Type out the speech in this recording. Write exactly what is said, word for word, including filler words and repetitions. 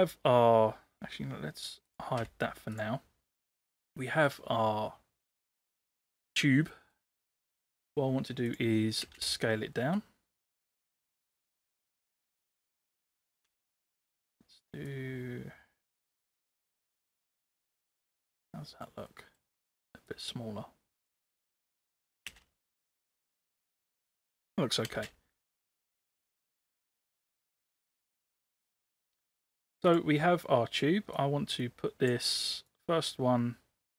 have our, actually, let's hide that for now. We have our tube. What I want to do is scale it down. Let's do, how's that look? A bit smaller. Looks okay. So we have our tube. I want to put this first one